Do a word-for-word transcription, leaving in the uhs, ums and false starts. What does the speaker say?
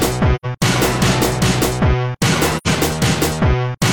(no speech)